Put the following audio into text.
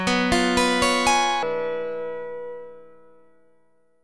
(no speech)